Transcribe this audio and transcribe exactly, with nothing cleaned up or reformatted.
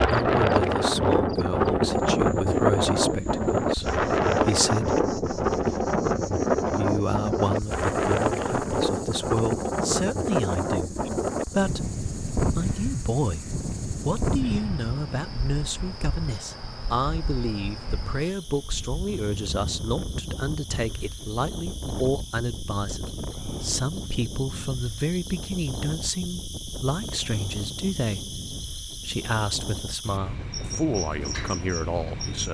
I wonder the small girl looks at you with rosy spectacles. He said, you are one of the good couples of this world. Certainly I do. But, my dear boy, what do you know about nursery governess? I believe the prayer book strongly urges us not to undertake it lightly or unadvisedly. Some people from the very beginning don't seem like strangers, do they? She asked with a smile. Fool I am to come here at all, he said.